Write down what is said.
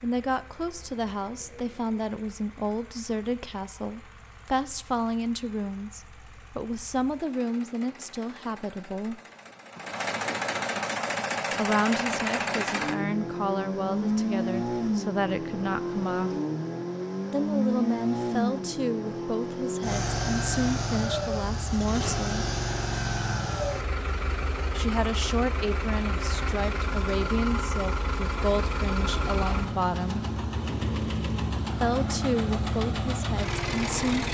When they got close to the house, they found that it was an old deserted castle, fast falling into ruins, but with some of the rooms in it still habitable. Around his neck was an iron collar welded together so that it could not come off. Then the little man fell to with both his heads and soon finished the last morsel. She had a short apron of striped Arabian silk with gold fringe along the bottom. Fell to with both his heads and soon